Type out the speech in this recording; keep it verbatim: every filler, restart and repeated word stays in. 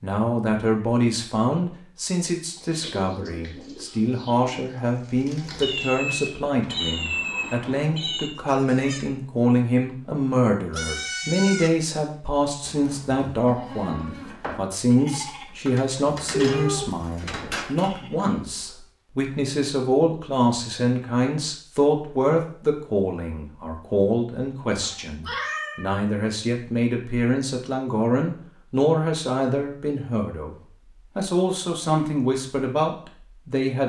Now that her body is found, since its discovery, still harsher have been the terms applied to him, at length to culminate in calling him a murderer. Many days have passed since that dark one, but since she has not seen him smile, not once. Witnesses of all classes and kinds thought worth the calling are called and questioned. Neither has yet made appearance at Llangorren, nor has either been heard of. As also something whispered about, they had